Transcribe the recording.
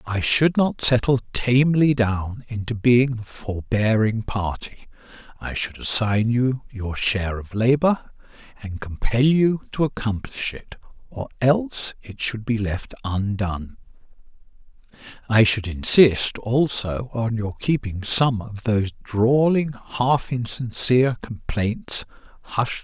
I should not settle tamely down into being the forbearing party. I should assign you your share of labour, and compel you to accomplish it, or else it should be left undone. I should insist also on your keeping some of those drawling, half-insincere complaints hushed